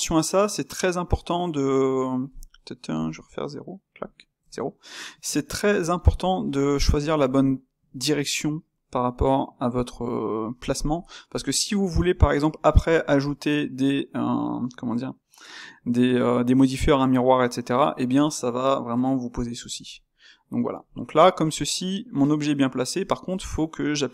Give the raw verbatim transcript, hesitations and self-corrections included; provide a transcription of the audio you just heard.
attention à ça, c'est très important de... Je vais refaire zéro, clac, zéro. C'est très important de choisir la bonne direction par rapport à votre euh, placement, parce que si vous voulez par exemple après ajouter des euh, comment dire des, euh, des modifieurs, un miroir, et cetera, eh bien ça va vraiment vous poser souci. Donc voilà. Donc là, comme ceci, mon objet est bien placé, par contre, il faut que j'applique